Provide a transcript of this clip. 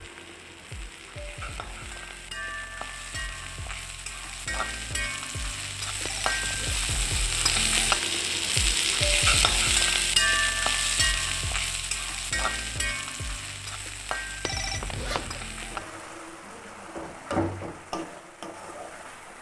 (no speech)